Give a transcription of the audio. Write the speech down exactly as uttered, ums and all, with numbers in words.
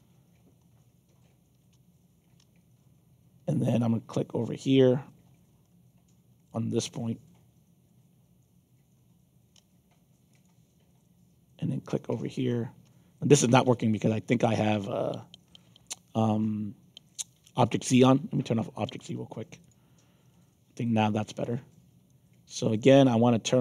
And then I'm going to click over here on this point. And then click over here. And this is not working because I think I have uh, um, Object-C on. Let me turn off Object-C real quick. I think now that's better. So again, I want to turn